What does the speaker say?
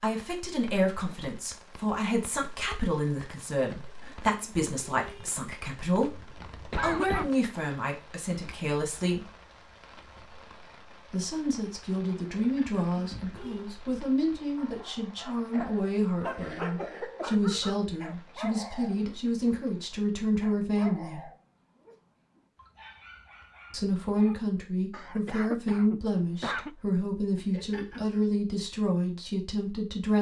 I affected an air of confidence, for I had sunk capital in the concern. That's business-like, sunk capital. Oh, we're a new firm, I assented carelessly. The sunsets gilded the dreamy draws and cools with a minting that should charm away heartburn. She was sheltered, she was pitied, she was encouraged to return to her family. In a foreign country, her fair fame blemished, her hope in the future utterly destroyed, she attempted to drown